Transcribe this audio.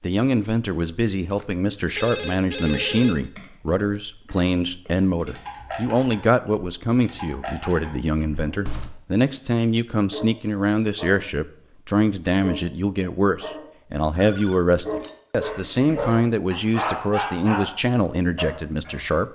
The young inventor was busy helping Mr. Sharp manage the machinery, rudders, planes, and motor. "You only got what was coming to you," retorted the young inventor. "The next time you come sneaking around this airship, trying to damage it, you'll get worse, and I'll have you arrested." "Yes, the same kind that was used to cross the English Channel," interjected Mr. Sharp.